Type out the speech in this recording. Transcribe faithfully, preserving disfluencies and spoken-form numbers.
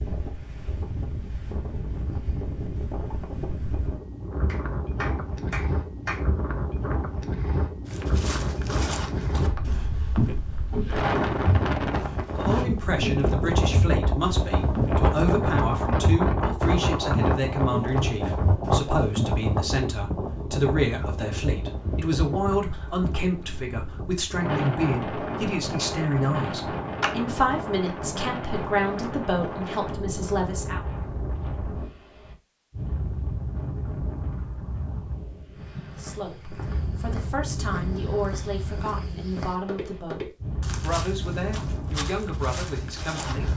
Impression of the British fleet must be to overpower from two or three ships ahead of their commander-in-chief, supposed to be in the centre, to the rear of their fleet. It was a wild, unkempt figure with straggling beard, hideously staring eyes. In five minutes, Kemp had grounded the boat and helped Missus Levis out. The slope. For the first time, the oars lay forgotten in the bottom of the boat. Brothers were there, your younger brother with his company,